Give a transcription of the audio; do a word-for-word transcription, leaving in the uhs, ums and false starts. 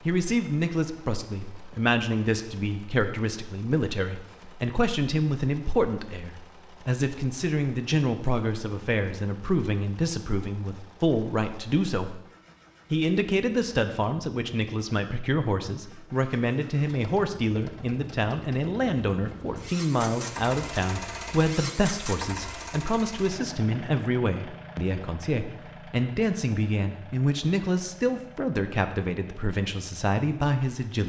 He received Nicholas brusquely, imagining this to be characteristically military, and questioned him with an important air, as if considering the general progress of affairs and approving and disapproving with full right to do so. He indicated the stud farms at which Nicholas might procure horses, recommended to him a horse dealer in the town and a landowner fourteen miles out of town who had the best horses, and promised to assist him in every way. The éconcier, and dancing began, in which Nicholas still further captivated the provincial society by his agility.